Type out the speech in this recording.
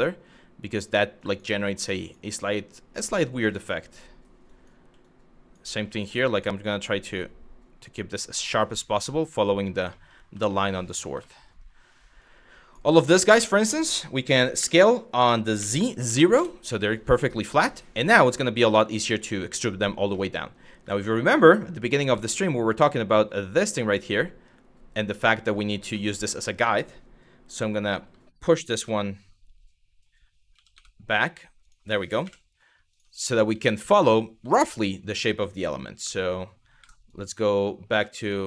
because that like generates a slight weird effect. Same thing here, like I'm gonna try to keep this as sharp as possible, following the line on the sword. All of this, guys, for instance, we can scale on the Z0, so they're perfectly flat, and now it's gonna be a lot easier to extrude them all the way down. Now, if you remember, at the beginning of the stream, we were talking about this thing right here, and the fact that we need to use this as a guide. So I'm gonna push this one back, there we go, so that we can follow roughly the shape of the element. So let's go back to